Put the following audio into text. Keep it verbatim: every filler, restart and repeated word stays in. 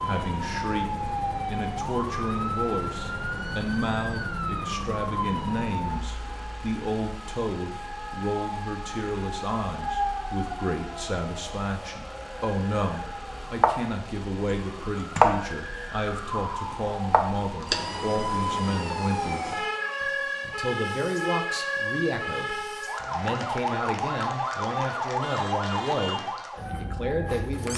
having shrieked in a torturing voice and mouthed extravagant names, the old toad rolled her tearless eyes with great satisfaction. Oh no, I cannot give away the pretty creature I have taught to call me mother all these many winters. Till the very walks re-echoed. Men came out again, one after another on the road, and declared that we were